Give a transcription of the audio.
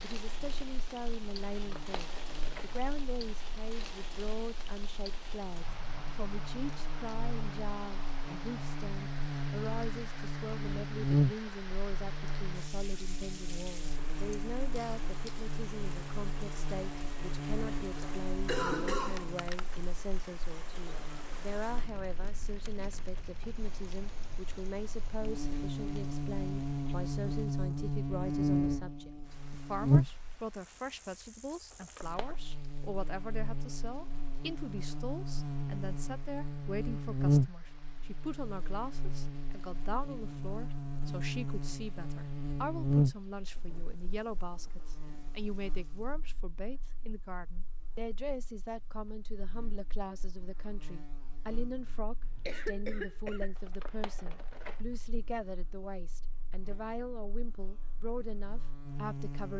It is especially so in the Leyland Forest. The ground there is paved with broad, unshaped flags, from which each cry and jar and hoofstone arises to swell the medley that rings and roars up between the solid impending walls. There is no doubt that hypnotism is a complex state which cannot be explained in an ordinary way in a sentence or two. There are, however, certain aspects of hypnotism which we may suppose sufficiently explained by certain scientific writers on the subject. Farmers brought their fresh vegetables and flowers, or whatever they had to sell, into these stalls and then sat there waiting for customers. She put on her glasses and got down on the floor so she could see better. I will put some lunch for you in the yellow basket, and you may dig worms for bait in the garden. Their dress is that common to the humbler classes of the country, a linen frock extending the full length of the person, loosely gathered at the waist, and a veil or wimple broad enough after covering